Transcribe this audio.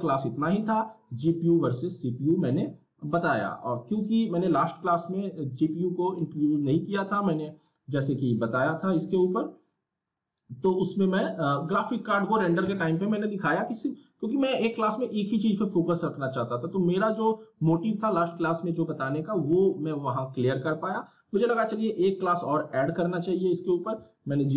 Class इतना ही था, GPU versus CPU मैंने बताया। और क्योंकि मैंने लास्ट क्लास में जीपीयू को इंट्रोड्यूस नहीं किया था, मैंने जैसे कि बताया था इसके ऊपर, तो उसमें मैं ग्राफिक कार्ड को रेंडर के टाइम पे मैंने दिखाया कि क्योंकि मैं एक क्लास में एक ही चीज पे फोकस रखना चाहता था, तो मेरा जो मोटिव था लास्ट क्लास में जो बताने का वो मैं वहां क्लियर कर पाया। मुझे लगा चलिए एक क्लास और ऐड करना चाहिए इसके ऊपर, मैंने